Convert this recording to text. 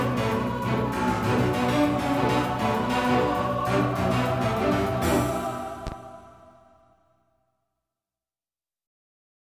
(no speech)